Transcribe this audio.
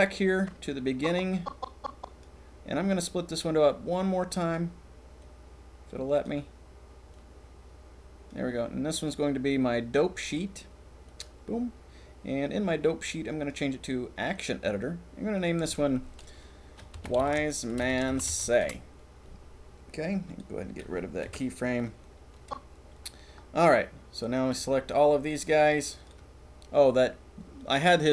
back here to the beginning, and I'm going to split this window up one more time, if it'll let me. There we go. And this one's going to be my dope sheet. Boom. And in my dope sheet, I'm going to change it to Action Editor. I'm going to name this one Wise Man Say. Okay, go ahead and get rid of that keyframe. Alright, so now we select all of these guys. Oh, that I had his